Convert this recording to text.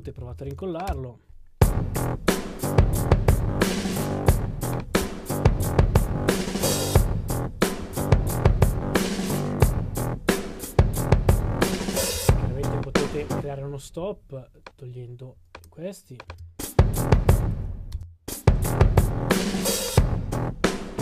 Provate a rincollarlo. Chiaramente potete creare uno stop togliendo questi.